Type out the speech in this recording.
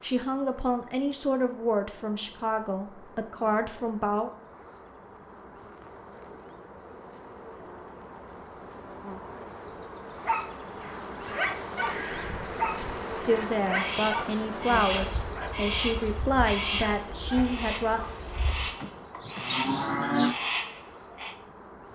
She hung upon any sort of word from Chicago, a card from Bow. Still there, brought any flowers, and she replied that she had brought